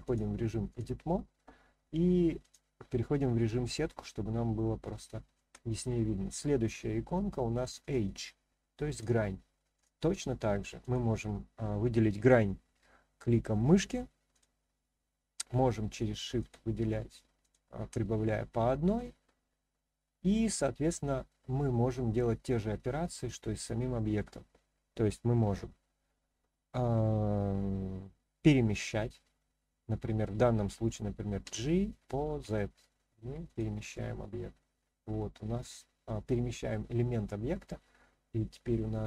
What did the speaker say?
входим в режим Edit Mode и переходим в режим сетку, чтобы нам было просто яснее видно. Следующая иконка у нас Edge, то есть грань. Точно так же мы можем выделить грань кликом мышки, можем через Shift выделять, прибавляя по одной, и, соответственно, мы можем делать те же операции, что и с самим объектом. То есть мы можем перемещать, например, в данном случае, например, G по Z. Мы перемещаем объект. Вот у нас перемещаем элемент объекта, и теперь у нас